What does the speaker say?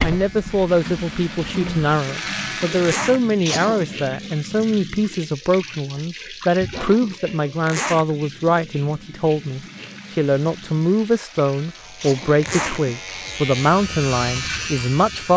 I never saw those little people shoot an arrow, but there are so many arrows there, and so many pieces of broken ones, that it proves that my grandfather was right in what he told me. She learned not to move a stone or break a twig, for the mountain lion is much faster